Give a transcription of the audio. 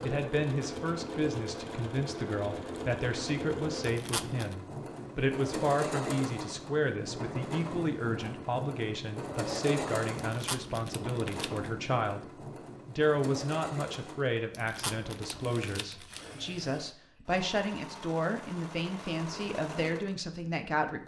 It had been his first business to convince the girl that their secret was safe with him, but it was far from easy to square this with the equally urgent obligation of safeguarding Anna's responsibility toward her child. Darrow was not much afraid of accidental disclosures. Jesus, by shutting its door in the vain fancy of their doing something that God